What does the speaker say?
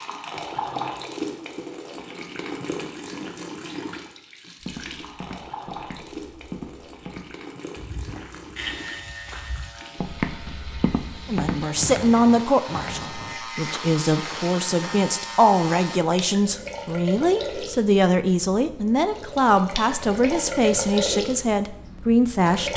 Remember sitting on the court-martial, which is of course against all regulations." "Really?" said the other easily, and then a cloud passed over his face and he shook his head. Green Sash